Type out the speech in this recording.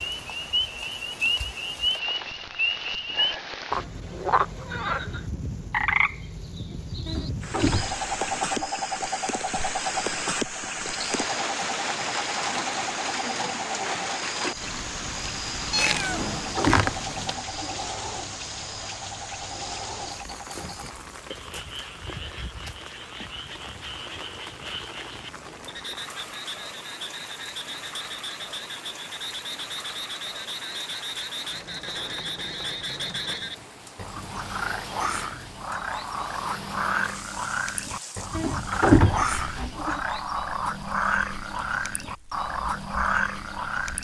(no speech)